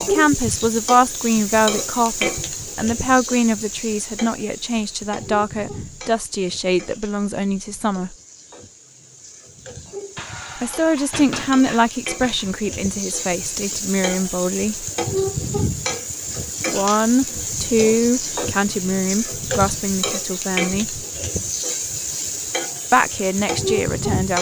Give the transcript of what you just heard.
The campus was a vast green velvet carpet, and the pale green of the trees had not yet changed to that darker, dustier shade that belongs only to summer. I saw a distinct Hamlet-like expression creep into his face, stated Miriam boldly. 1, 2, counted Miriam, grasping the kettle firmly. Back here next year, returned